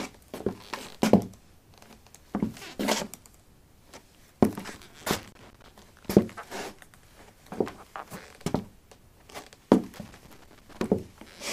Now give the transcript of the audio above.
(no speech)